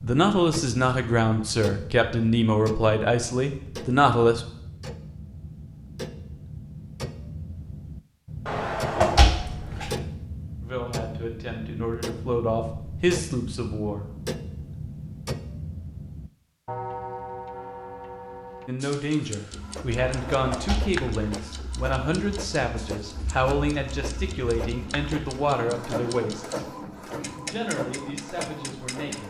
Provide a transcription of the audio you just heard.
"The Nautilus is not aground, sir," Captain Nemo replied icily. "The Nautilus..." Will had to attempt in order to float off his sloops of war. In no danger. We hadn't gone 2 cable lengths when 100 savages, howling and gesticulating, entered the water up to their waists. Generally, these savages were naked,